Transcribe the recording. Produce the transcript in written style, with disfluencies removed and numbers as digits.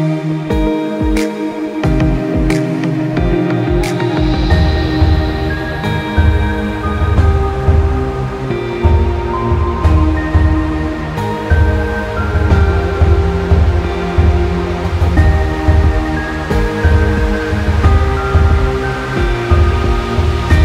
(no speech)